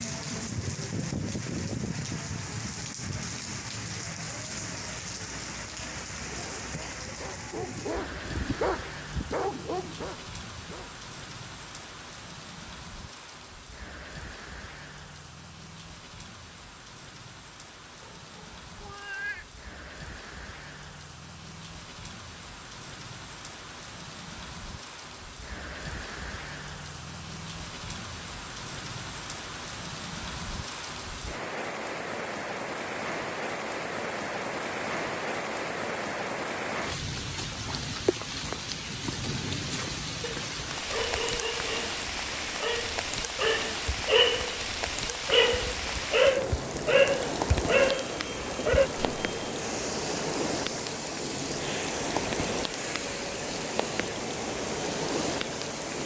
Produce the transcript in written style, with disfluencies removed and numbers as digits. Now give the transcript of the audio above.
(no speech)